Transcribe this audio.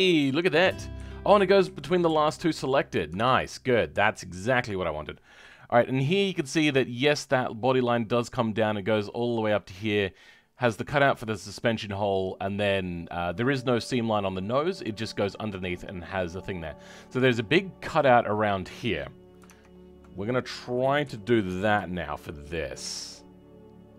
Hey, look at that. Oh, and it goes between the last two selected. Nice, good. That's exactly what I wanted. All right, and here you can see that, yes, that body line does come down. It goes all the way up to here, has the cutout for the suspension hole, and then there is no seam line on the nose. It just goes underneath and has the thing there. So there's a big cutout around here. We're going to try to do that now for this.